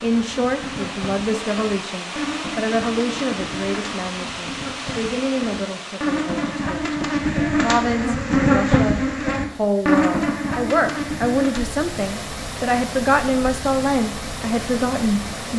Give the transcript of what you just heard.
In short, the bloodless revolution, but a revolution of the greatest magnitude, beginning in the little circle of the province, Russia, the whole world. I worked. I wanted to do something, but I had forgotten and must all end. I had forgotten.